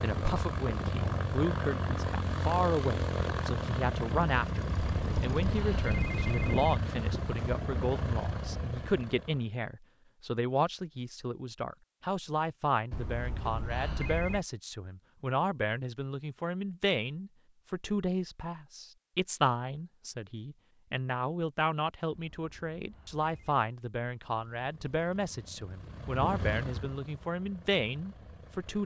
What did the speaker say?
In a puff of wind he blew Curdken's cap far away, so that he had to run after it, and when he returned she had long finished putting up her golden locks, and he couldn't get any hair. So they watched the geese till it was dark. "How shall I find the Baron Conrad to bear a message to him, when our Baron has been looking for him in vain for 2 days past?" "It's thine," said he, "and now wilt thou not help me to a trade? Shall I find the Baron Conrad to bear a message to him, when our Baron has been looking for him in vain for 2